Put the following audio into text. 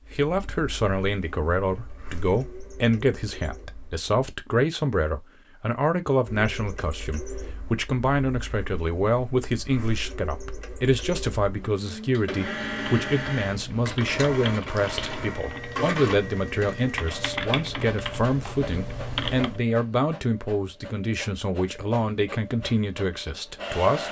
He left her suddenly in the corredor to go and get his hat, a soft, grey sombrero, an article of national costume, which combined unexpectedly well with his English get up. It is justified because the security which it demands must be shared with an oppressed people. Only let the material interests once get a firm footing, and they are bound to impose the conditions on which alone they can continue to exist. To us,